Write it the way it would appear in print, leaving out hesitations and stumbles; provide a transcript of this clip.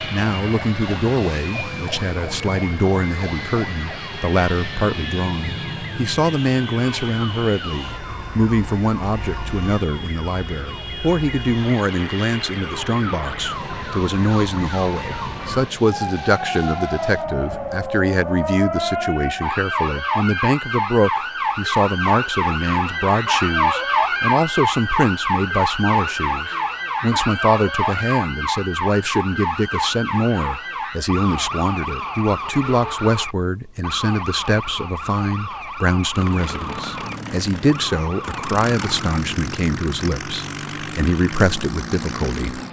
Now, looking through the doorway, which had a sliding door and a heavy curtain, the latter partly drawn, he saw the man glance around hurriedly, moving from one object to another in the library. Or he could do more than glance into the strongbox. There was a noise in the hallway. Such was the deduction of the detective after he had reviewed the situation carefully. On the bank of the brook, he saw the marks of the man's broad shoes and also some prints made by smaller shoes. Once my father took a hand and said his wife shouldn't give Dick a cent more, as he only squandered it. He walked 2 blocks westward and ascended the steps of a fine brownstone residence. As he did so, a cry of astonishment came to his lips, and he repressed it with difficulty.